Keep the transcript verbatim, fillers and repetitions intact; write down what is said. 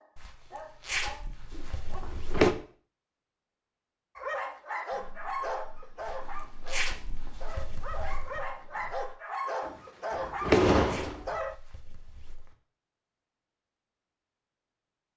(no speech)